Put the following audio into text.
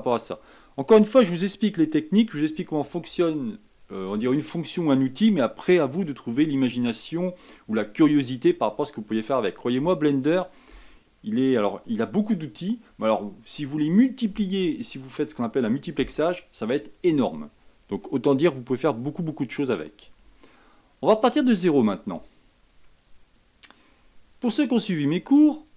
rapport à ça. Encore une fois, je vous explique les techniques, je vous explique comment fonctionne on dirait une fonction ou un outil, mais après, à vous de trouver l'imagination ou la curiosité par rapport à ce que vous pourriez faire avec. Croyez-moi, Blender, il a beaucoup d'outils, mais alors si vous les multipliez et si vous faites ce qu'on appelle un multiplexage, ça va être énorme. Donc autant dire que vous pouvez faire beaucoup de choses avec. On va partir de zéro maintenant. Pour ceux qui ont suivi mes cours,